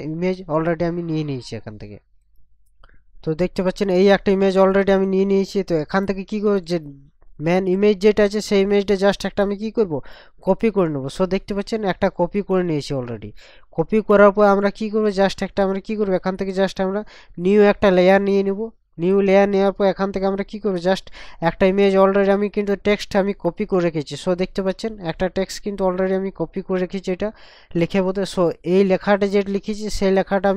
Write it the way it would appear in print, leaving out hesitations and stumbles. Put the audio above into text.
Image already আমি নিয়ে নিয়েছি এখান থেকে। তো দেখতে পাচ্ছেন এই একটা ইমেজ অলরেডি আমি নিয়ে নিয়েছি। তো এখান থেকে কি করব, যে মেন ইমেজ যেটা আছে সেই ইমেজটা জাস্ট একটা আমি কি করব, কপি করে নেব। সো দেখতে পাচ্ছেন একটা কপি করে নিয়েছি অলরেডি। কপি করার পর আমরা কি করব, জাস্ট একটা আমরা কি করব, এখান থেকে জাস্ট আমরা নিউ একটা লেয়ার নিয়ে নেব। নিউ লেয়ার নেওয়ার পর এখান থেকে আমরা কি করব, জাস্ট একটা ইমেজ অলরেডি আমি কিন্তু টেক্সট আমি কপি করে রেখেছি। সো দেখতে পাচ্ছেন একটা টেক্সট কিন্তু অলরেডি আমি কপি করে রেখেছি এটা লিখে বলতে। সো এই লেখাটা যেটা লিখেছি সেই লেখাটা